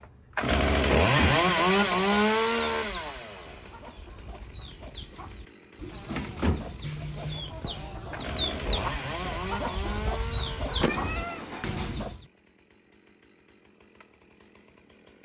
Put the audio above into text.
(no speech)